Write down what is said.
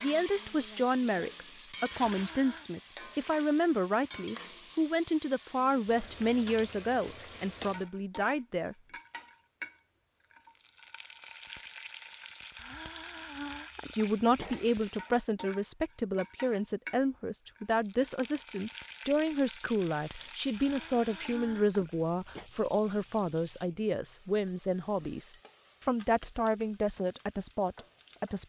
The eldest was John Merrick, a common tinsmith, if I remember rightly, who went into the far west many years ago and probably died there. You would not be able to present a respectable appearance at Elmhurst without this assistance. During her school life, she'd been a sort of human reservoir for all her father's ideas, whims, and hobbies. From that starving desert at a spot